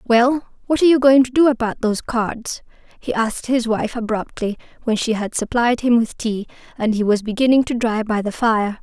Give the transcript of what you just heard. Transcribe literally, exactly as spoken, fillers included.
"Well, what are you going to do about those cards?" he asked his wife abruptly when she had supplied him with tea and he was beginning to dry by the fire.